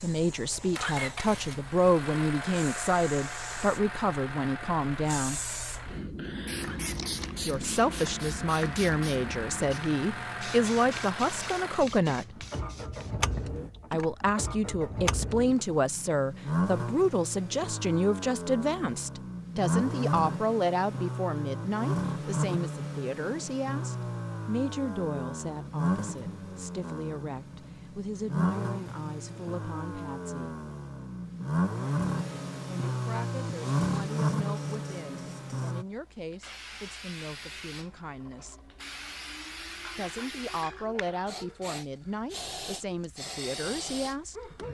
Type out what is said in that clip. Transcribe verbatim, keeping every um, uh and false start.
The major's speech had a touch of the brogue when he became excited, but recovered when he calmed down. "Your selfishness, my dear Major," said he, "is like the husk on a coconut." "I will ask you to explain to us, sir, the brutal suggestion you have just advanced." "Doesn't the opera let out before midnight, the same as the theaters?" he asked. Major Doyle sat opposite, stiffly erect, with his admiring eyes full upon Patsy. "When you crack it, there's plenty of milk within, and in your case, it's the milk of human kindness." "Doesn't the opera let out before midnight, the same as the theaters?" he asked.